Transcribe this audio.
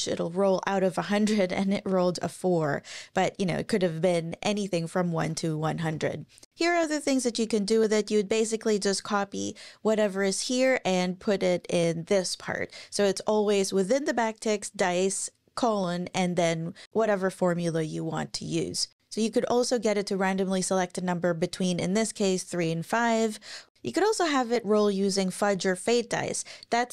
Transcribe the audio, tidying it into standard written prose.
it'll roll out of 100 and it rolled a 4, but it could have been anything from 1 to 100. Here are the things that you can do with it. You would basically just copy whatever is here and put it in this part. So it's always within the backticks, dice, colon, and then whatever formula you want to use. So you could also get it to randomly select a number between, in this case, 3 and 5. You could also have it roll using fudge or fate dice. That's